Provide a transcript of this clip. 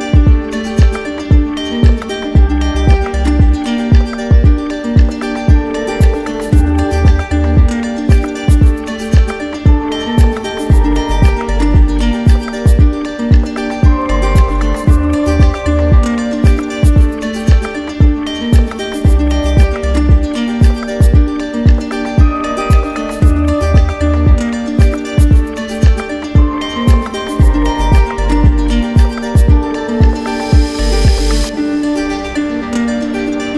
(no speech)